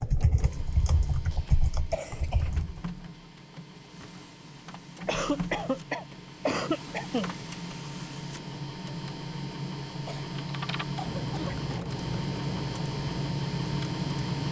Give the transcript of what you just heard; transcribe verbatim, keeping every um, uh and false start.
(no speech)